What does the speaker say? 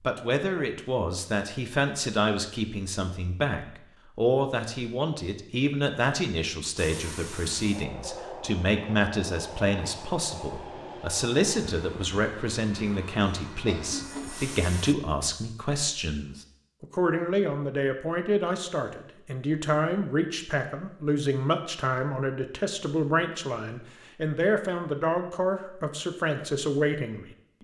But whether it was that he fancied I was keeping something back, or that he wanted, even at that initial stage of the proceedings, to make matters as plain as possible, a solicitor that was representing the county police began to ask me questions. Accordingly, on the day appointed, I started. In due time, reached Peckham, losing much time on a detestable branch line, and there found the dog cart of Sir Francis awaiting me.